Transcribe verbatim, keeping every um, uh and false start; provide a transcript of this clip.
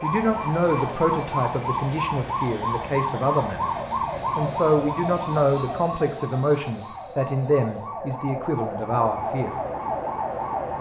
We do not know the prototype of the condition of fear in the case of other mammals, and so we do not know the complex of emotions that in them is the equivalent of our fear.